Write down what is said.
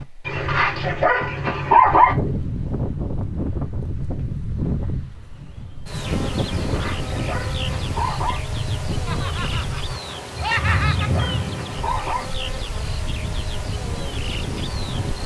(no speech)